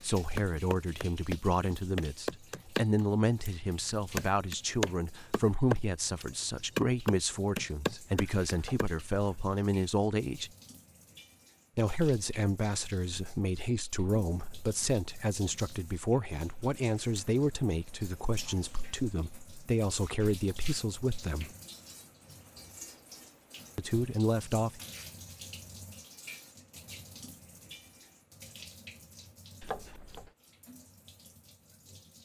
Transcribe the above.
So Herod ordered him to be brought into the midst, and then lamented himself about his children, from whom he had suffered such great misfortunes, and because Antipater fell upon him in his old age. Now Herod's ambassadors made haste to Rome, but sent, as instructed beforehand, what answers they were to make to the questions put to them. They also carried the epistles with them, and left off.